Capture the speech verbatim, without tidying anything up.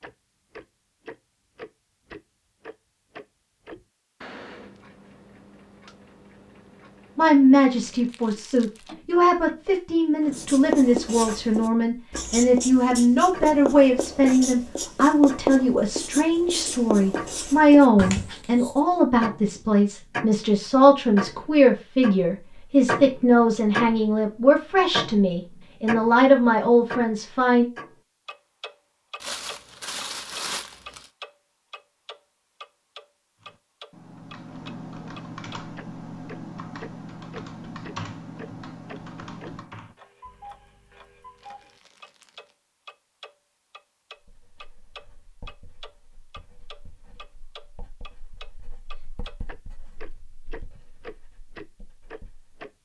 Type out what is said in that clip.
My majesty, forsooth, you have but fifteen minutes to live in this world, Sir Norman, and if you have no better way of spending them, I will tell you a strange story, my own, and all about this place. Mister Saltram's queer figure, his thick nose and hanging lip were fresh to me, in the light of my old friend's fine...